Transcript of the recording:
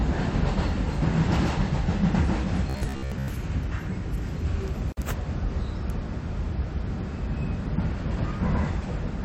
(no speech)